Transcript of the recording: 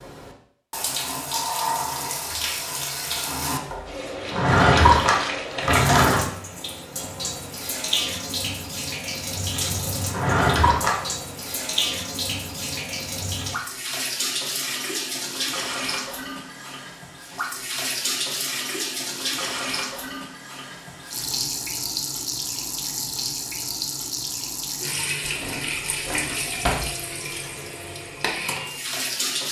(no speech)